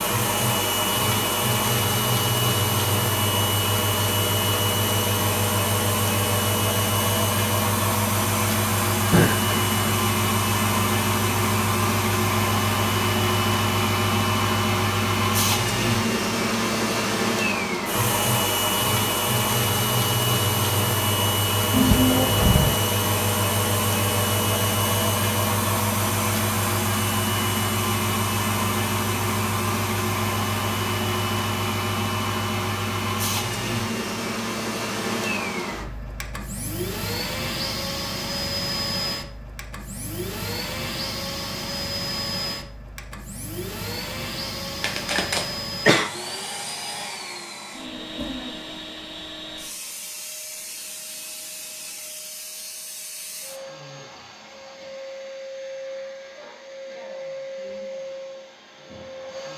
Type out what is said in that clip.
(no speech)